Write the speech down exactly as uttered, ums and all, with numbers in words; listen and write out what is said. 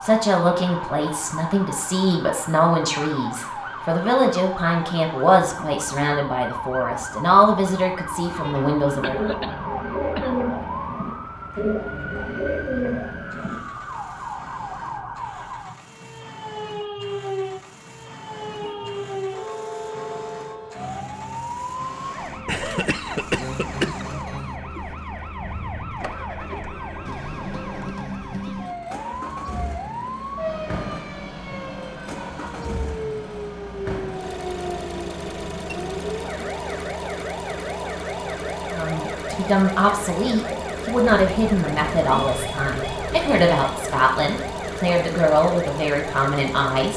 Such a looking place, nothing to see but snow and trees. For the village of Pine Camp was quite surrounded by the forest, and all the visitor could see from the windows of it. Become obsolete, he would not have hidden the method all this time. I've heard about Scotland, declared the girl with the very prominent eyes.